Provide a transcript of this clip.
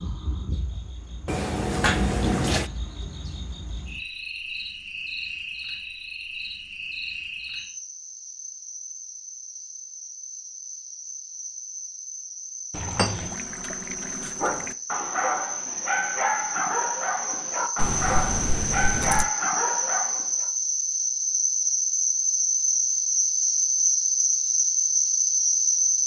(no speech)